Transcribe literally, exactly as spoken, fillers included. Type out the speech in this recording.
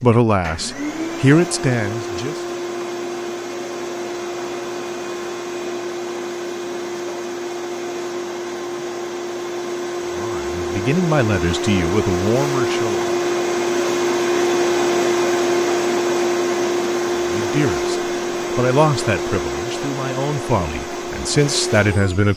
But alas, here it stands just... I'm beginning my letters to you with a warmer show. You dearest, but I lost that privilege through my own folly, and since that it has been a